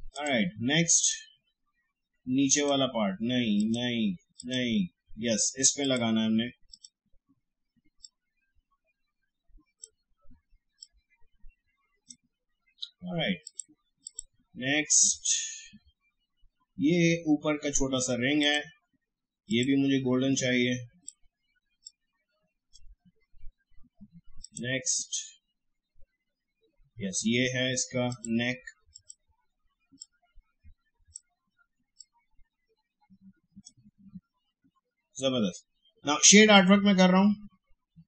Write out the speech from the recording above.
Alright, next नीचे वाला part, नहीं, यस, इस पे लगाना है हमने। ऑलराइट, नेक्स्ट ये ऊपर का छोटा सा रिंग है, ये भी मुझे गोल्डन चाहिए। नेक्स्ट, यस, ये है इसका नेक। जबरदस्त। नाउ शेड आर्टवर्क में कर रहा हूं,